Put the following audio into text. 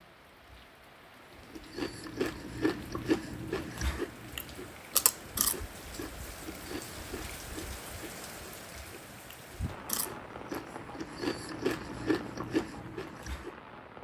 (no speech)